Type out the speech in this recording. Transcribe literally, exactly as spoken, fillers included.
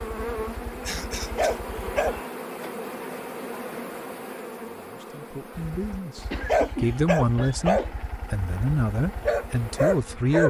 Give them one lesson, and then another, and two or three or